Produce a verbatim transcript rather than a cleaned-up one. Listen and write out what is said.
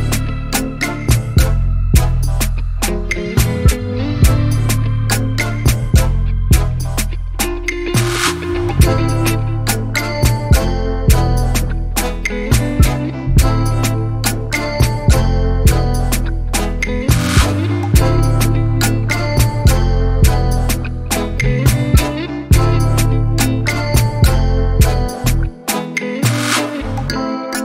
(no speech)